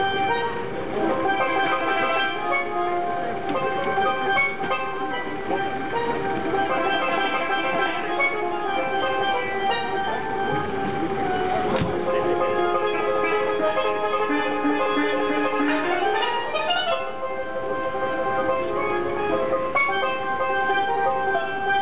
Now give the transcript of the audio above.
(no speech)